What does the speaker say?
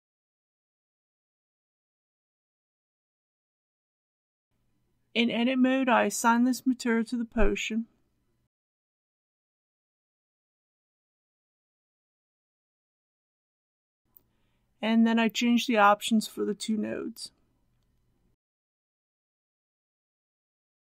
In edit mode, I assign this material to the potion. And then I change the options for the 2 nodes.